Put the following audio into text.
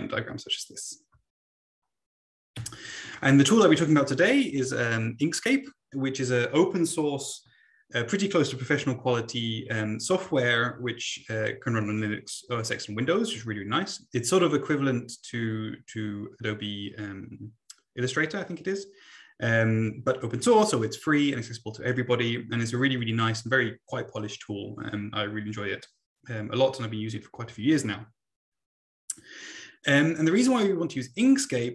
diagrams such as this. And the tool that we're talking about today is Inkscape, which is an open source, pretty close to professional quality software, which can run on Linux, OS X, and Windows, which is really, really nice. It's sort of equivalent to Adobe Illustrator, I think it is, but open source, so it's free and accessible to everybody. And it's a really, really nice and very quite polished tool. I really enjoy it a lot, and I've been using it for quite a few years now. And the reason why we want to use Inkscape